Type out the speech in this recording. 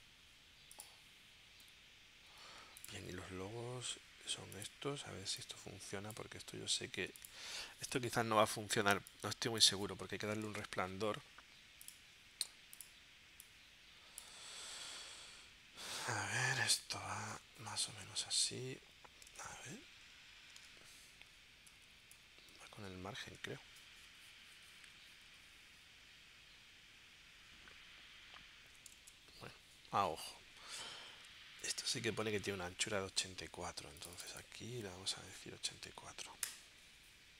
Bien, y los logos son estos. A ver si esto funciona, porque esto yo sé que esto quizás no va a funcionar, no estoy muy seguro, porque hay que darle un resplandor. A ver, esto va más o menos así. A ver, va con el margen, creo. Bueno, a ojo. Esto sí que pone que tiene una anchura de 84, entonces aquí le vamos a decir 84.